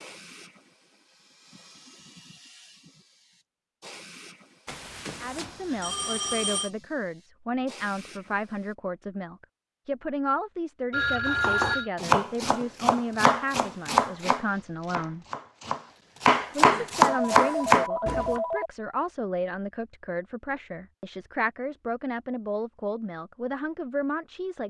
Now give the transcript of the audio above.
Added to the milk or sprayed over the curds, 1/8 ounce for 500 quarts of milk. Yet putting all of these 37 states together, they produce only about half as much as Wisconsin alone. When this is set on the draining table, a couple of bricks are also laid on the cooked curd for pressure. Delicious crackers broken up in a bowl of cold milk with a hunk of Vermont cheese like